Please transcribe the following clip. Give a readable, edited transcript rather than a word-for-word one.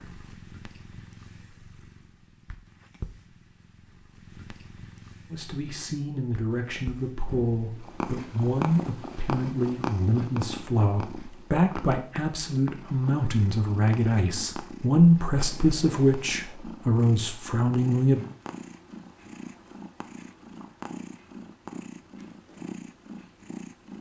Was to be seen in the direction of the pole but one apparently limitless flow, backed by absolute mountains of ragged ice, one precipice of which arose frowningly above.